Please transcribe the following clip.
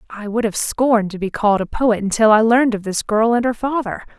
I would have scorned to be called a poet until I learned of this girl and her father.